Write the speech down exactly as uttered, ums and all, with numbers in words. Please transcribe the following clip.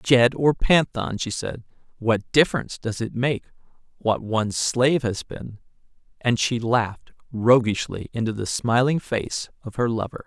"Jed or Panthon," she said. "What difference does it make what one's slave has been?" And she laughed roguishly into the smiling face of her lover.